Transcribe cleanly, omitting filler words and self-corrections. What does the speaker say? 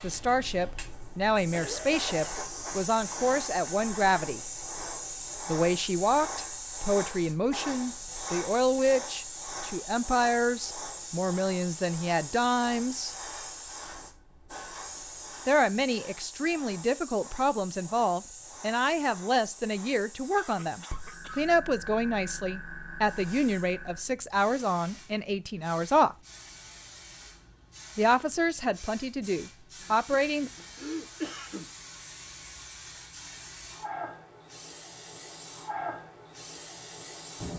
The starship, now a mere spaceship, was on course at 1 gravity. The way she walked, poetry in motion, the oil witch, 2 empires, more millions than he had dimes. There are many extremely difficult problems involved, and I have less than a year to work on them. Cleanup was going nicely, at the union rate of 6 hours on and 18 hours off. The officers had plenty to do, operating